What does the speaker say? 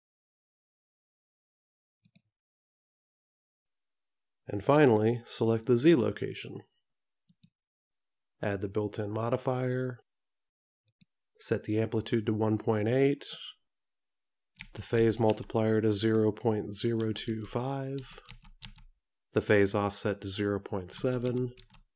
And finally, select the Z location. Add the built-in modifier. Set the amplitude to 1.8. The phase multiplier to 0.025. The phase offset to 0.7.